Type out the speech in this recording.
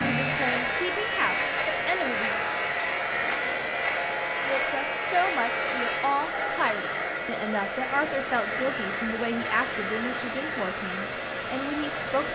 Because keeping habits and a routine makes us so much we are all tired of it. Enough that Arthur felt guilty from the way he acted when Mr. Dinsmore came, and when he spoke